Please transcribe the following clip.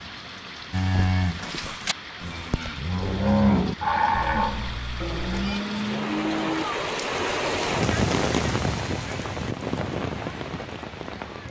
(no speech)